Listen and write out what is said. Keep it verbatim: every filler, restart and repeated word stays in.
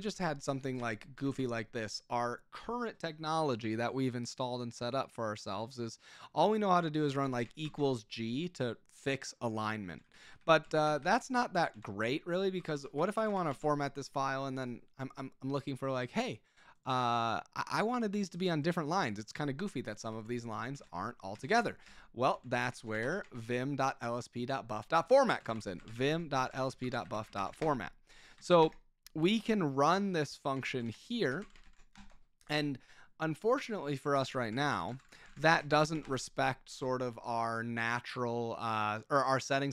just had something like goofy like this. Our current technology that we've installed and set up for ourselves is all we know how to do is run like equals G to fix alignment. But uh, that's not that great really, because what if I want to format this file and then I'm, I'm, I'm looking for like, hey, Uh, I wanted these to be on different lines. It's kind of goofy that some of these lines aren't all together. Well, that's where vim dot L S P dot buff dot format comes in. vim dot L S P dot buff dot format. So we can run this function here, and unfortunately for us right now, that doesn't respect sort of our natural uh, or our settings